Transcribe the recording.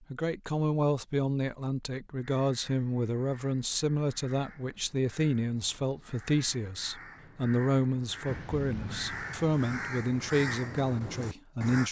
A great commonwealth beyond the Atlantic regards him with a reverence similar to that which the Athenians felt for Theseus and the Romans for Quirinus, ferment with intrigues of gallantry and